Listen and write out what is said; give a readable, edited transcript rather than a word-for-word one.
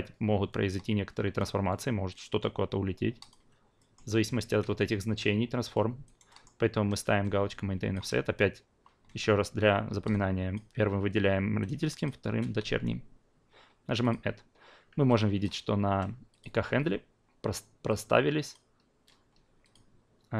могут произойти некоторые трансформации, может что-то куда-то улететь. В зависимости от вот этих значений трансформ. Поэтому мы ставим галочку Maintain Offset. Опять, еще раз для запоминания, первым выделяем родительским, вторым дочерним. Нажимаем Add. Мы можем видеть, что на IK-хендле проставились